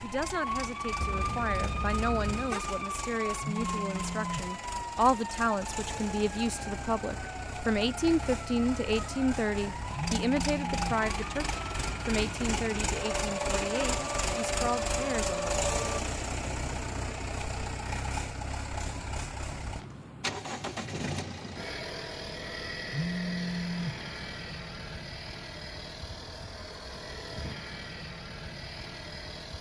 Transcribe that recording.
He does not hesitate to require, by no one knows what mysterious mutual instruction, all the talents which can be of use to the public. From 1815 to 1830, he imitated the cry of the turkey. From 1830 to 1848, he scrawled prayers on the wall.